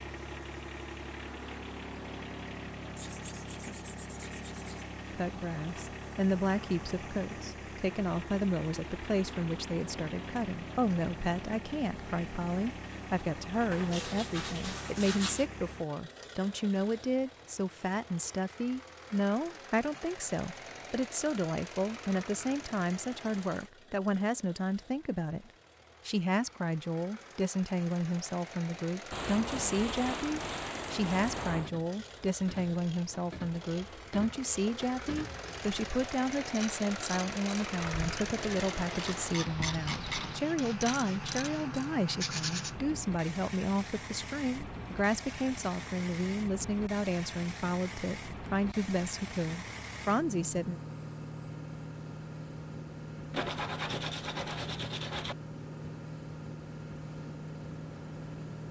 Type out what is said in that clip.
Cut grass, and the black heaps of coats, taken off by the mowers at the place from which they had started cutting. "Oh no, Pet, I can't!" cried Polly. "I've got to hurry, like everything. It made him sick before. Don't you know it did? So fat and stuffy. No? I don't think so. But it's so delightful, and at the same time such hard work, that one has no time to think about it." "She has," cried Joel, disentangling himself from the group. "Don't you see, Jappy?" "She has," cried Joel, disentangling himself from the group. "Don't you see, Jappy?" So she put down her 10-cent silently on the counter and took up a little package of seed and went out. "Cherry'll die, Cherry'll die," she cried. "Do somebody help me off with the string." The grass became softer, and Levine, listening without answering, followed Pip, trying to do the best he could. "Phronsie," said